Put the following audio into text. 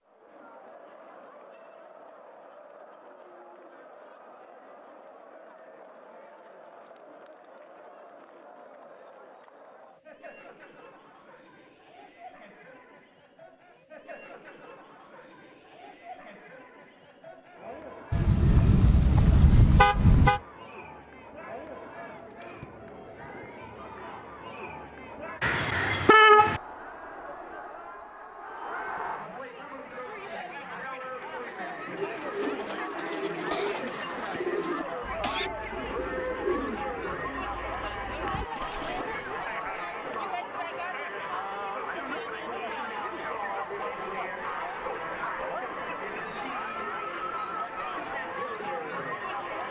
(no speech)